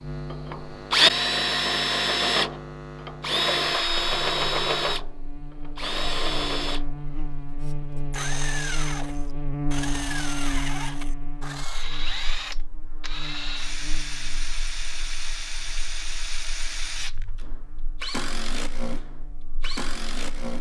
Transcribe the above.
(no speech)